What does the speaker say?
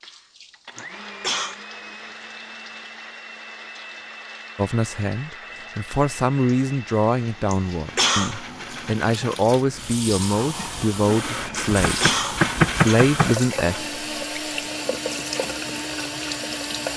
Hovna's hand, and for some reason drawing it downward. And I shall always be your most devoted slave. Slave is an F.